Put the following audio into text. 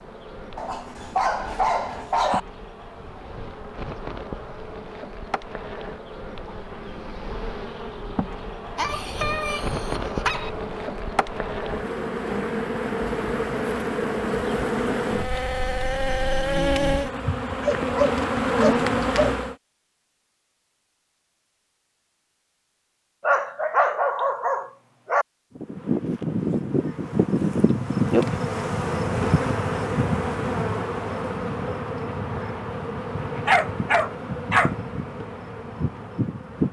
(no speech)